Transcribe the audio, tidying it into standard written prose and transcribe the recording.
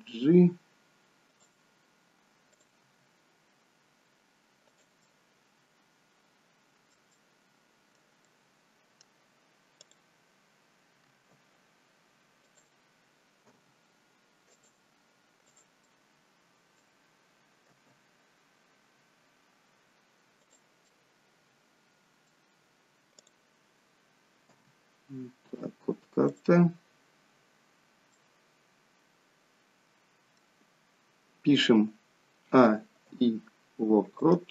G. Так, вот как-то. Пишем А и локрот.